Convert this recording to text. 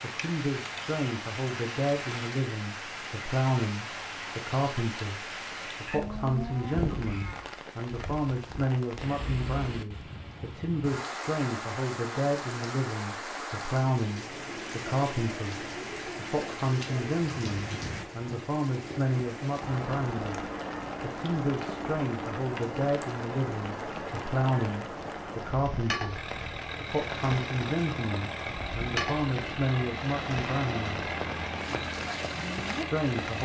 The kindred strain to hold the dead and the living, the ploughman, the carpenter, the fox-hunting gentleman, and the farmer's smelling of mutton brandy. The timbered strain to hold the dead and the living, the ploughman, the carpenter, the fox-hunting gentleman, and the farmer's smelling of mutton brandy. The timbered strain to hold the dead and the living, the ploughman, the carpenter, the fox-hunting gentleman, and the farmer's smelling of mutton brandy. Strain to